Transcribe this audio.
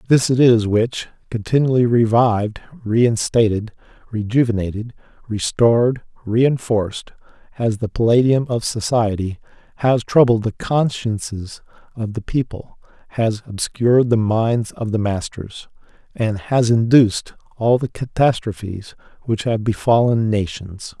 This it is which, continually revived, reinstated, rejuvenated, restored, reinforced, as the palladium of society, has troubled the consciences of the people, has obscured the minds of the masters, and has induced all the catastrophes which have befallen nations.